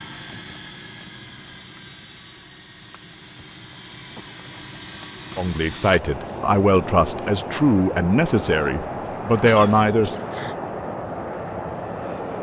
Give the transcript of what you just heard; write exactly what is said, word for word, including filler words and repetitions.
Strongly excited, I well trust as true and necessary, but they are neither